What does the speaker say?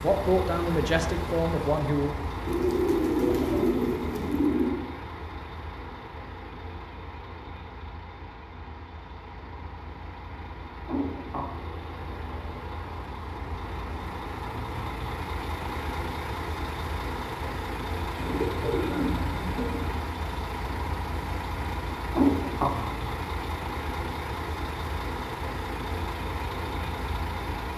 What brought down the majestic form of one who...